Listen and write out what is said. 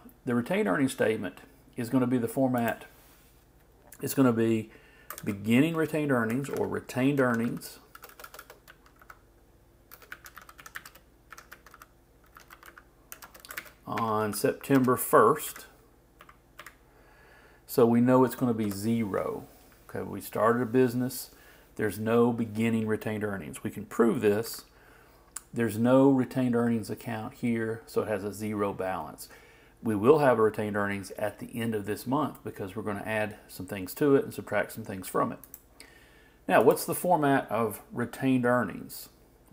The retained earnings statement is going to be the format. It's going to be beginning retained earnings or retained earnings on September 1st. So we know it's going to be 0. Okay, we started a business. There's no beginning retained earnings. We can prove this. There's no retained earnings account here, so it has a 0 balance. We will have a retained earnings at the end of this month because we're going to add some things to it and subtract some things from it. Now, what's the format of retained earnings?